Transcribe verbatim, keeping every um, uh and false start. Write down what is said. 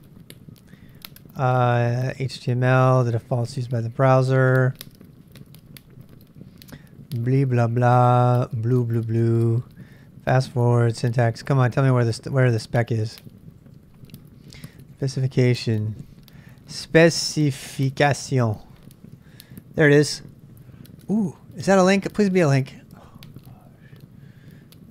Uh, H T M L, the defaults used by the browser. Blah blah blah. Blue blue blue. Fast forward syntax. Come on, tell me where the where the spec is. Specification. Specification. There it is. Ooh, is that a link? Please be a link.